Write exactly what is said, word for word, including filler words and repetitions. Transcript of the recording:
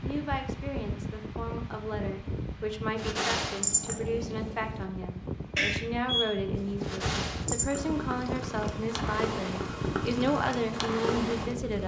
knew by experience the form of letter which might be trusted to produce an effect on him, and she now wrote it in these words. The person calling herself Miss Bygrave is no other than the woman who visited